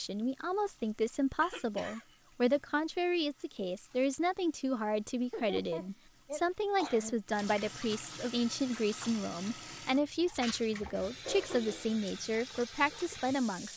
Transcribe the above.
we almost think this impossible. Where the contrary is the case, there is nothing too hard to be credited. Something like this was done by the priests of ancient Greece and Rome, and a few centuries ago, tricks of the same nature were practiced by the monks